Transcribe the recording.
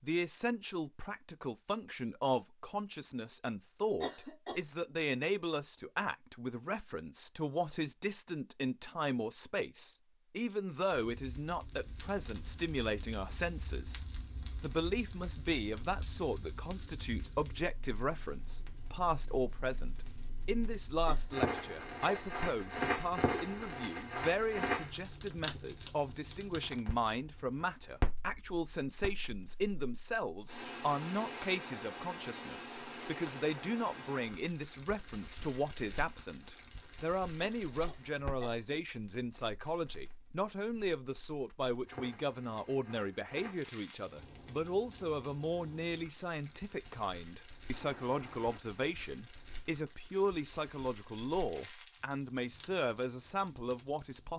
The essential practical function of consciousness and thought is that they enable us to act with reference to what is distant in time or space, even though it is not at present stimulating our senses. The belief must be of that sort that constitutes objective reference, past or present. In this last lecture, I propose to pass in review various suggested methods of distinguishing mind from matter. Actual sensations in themselves are not cases of consciousness, because they do not bring in this reference to what is absent. There are many rough generalizations in psychology, not only of the sort by which we govern our ordinary behavior to each other, but also of a more nearly scientific kind. Psychological observation is a purely psychological law and may serve as a sample of what is possible.